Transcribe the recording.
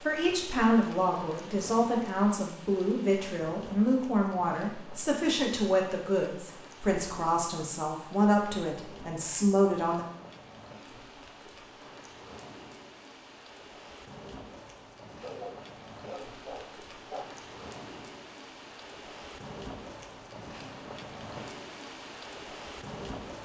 For each pound of logwood, dissolve an ounce of blue vitriol in lukewarm water, sufficient to wet the goods. Prince crossed himself, went up to it, and smote it on the